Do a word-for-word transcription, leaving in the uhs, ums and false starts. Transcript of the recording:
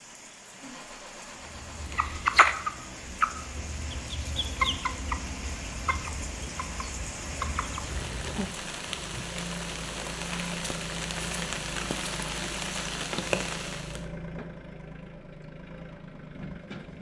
(no speech)